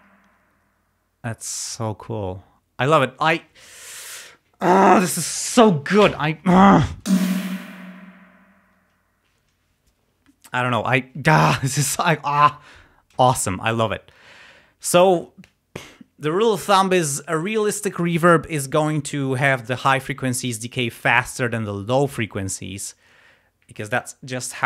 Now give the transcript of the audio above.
That's so cool. I love it. This is so good. I don't know. This is awesome. I love it. So the rule of thumb is a realistic reverb is going to have the high frequencies decay faster than the low frequencies, because that's just